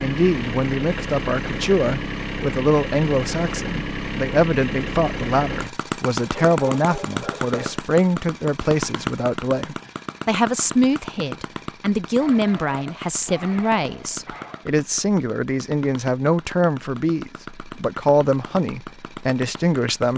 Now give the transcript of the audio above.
Indeed, when we mixed up our Quechua with a little Anglo-Saxon, they evidently thought the latter was a terrible anathema, for they sprang to their places without delay. They have a smooth head, and the gill membrane has 7 rays. It is singular these Indians have no term for bees, but call them honey, and distinguish them